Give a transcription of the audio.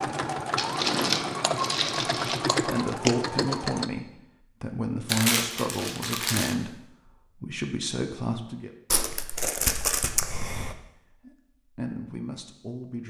And the thought came upon me that when the final struggle was at hand, we should be so clasped together, and we must all be